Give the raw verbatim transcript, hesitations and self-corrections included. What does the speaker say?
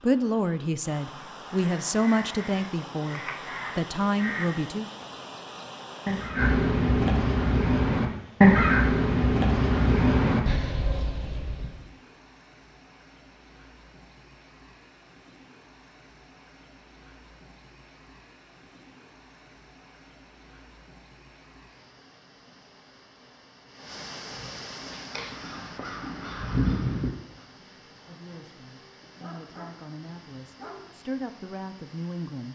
"Good Lord," he said, "we have so much to thank thee for. The time will be too..." An attack on Annapolis stirred up the wrath of New England.